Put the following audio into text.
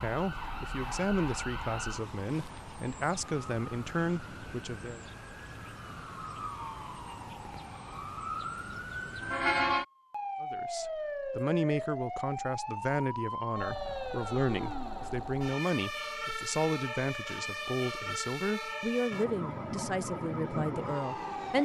Now, if you examine the three classes of men, and ask of them in turn which of their... others, the moneymaker will contrast the vanity of honor, or of learning, if they bring no money, with the solid advantages of gold and silver. We are living, decisively replied the Earl.